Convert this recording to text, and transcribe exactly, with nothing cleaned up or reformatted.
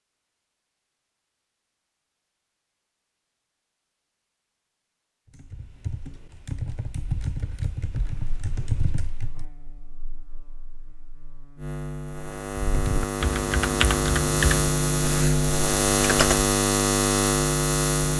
(no speech)